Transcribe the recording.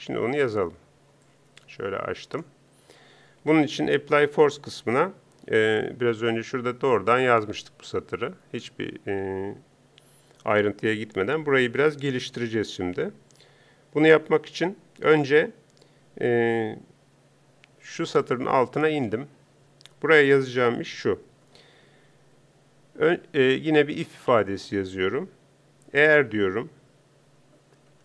Şimdi onu yazalım. Şöyle açtım. Bunun için apply force kısmına biraz önce şurada doğrudan yazmıştık bu satırı. Hiçbir ayrıntıya gitmeden burayı biraz geliştireceğiz şimdi. Bunu yapmak için önce şu satırın altına indim. Buraya yazacağım iş şu. Yine bir if ifadesi yazıyorum. Eğer diyorum